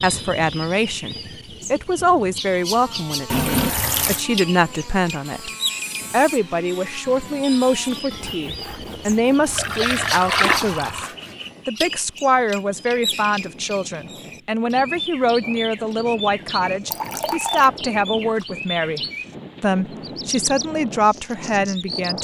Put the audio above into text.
As for admiration, it was always very welcome when it came, but she did not depend on it. Everybody was shortly in motion for tea, and they must squeeze out with the rest. The big squire was very fond of children, and whenever he rode near the little white cottage, he stopped to have a word with Mary. Then she suddenly dropped her head and began